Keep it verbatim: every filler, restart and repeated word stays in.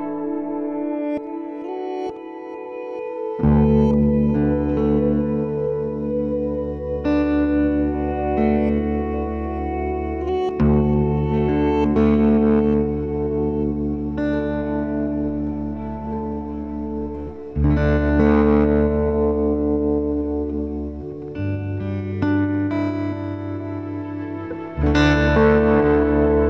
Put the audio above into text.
(no speech)